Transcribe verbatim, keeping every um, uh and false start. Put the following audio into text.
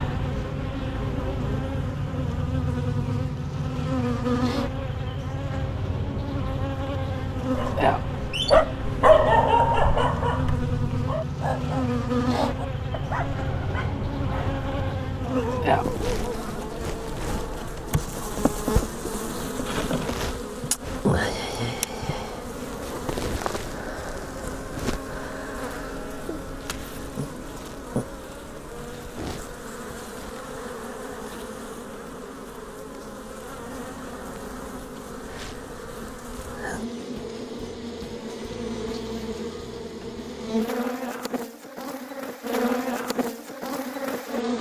(no speech)